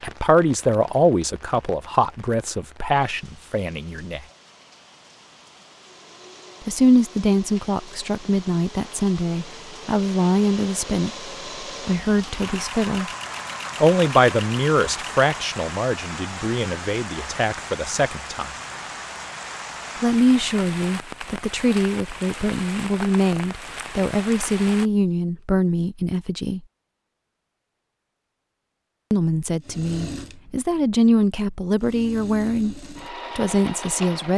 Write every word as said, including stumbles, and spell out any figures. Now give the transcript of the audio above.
At parties, there are always a couple of hot breaths of passion fanning your neck. As soon as the dancing clock struck midnight that Sunday, I was lying under the spinet. I heard Toby's fiddle. Only by the merest fractional margin did Brian evade the attack for the second time. Let me assure you that the treaty with Great Britain will be made, though every city in the Union burn me in effigy. The gentleman said to me, "Is that a genuine cap of liberty you're wearing?" 'Twas Aunt Cecile's red